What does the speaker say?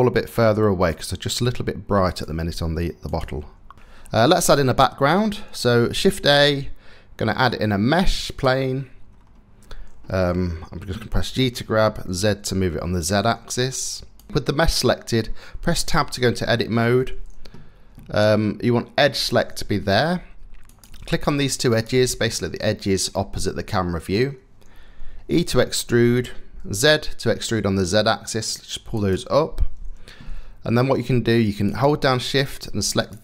a bit further away because they're just a little bit bright at the minute on the bottle. Let's add in a background. So Shift A, going to add in a mesh plane. I'm just going to press G to grab, Z to move it on the Z axis. With the mesh selected, press Tab to go into edit mode. You want edge select to be there. Click on these two edges, basically the edges opposite the camera view. E to extrude, Z to extrude on the Z axis, just pull those up. And then what you can do, you can hold down Shift and select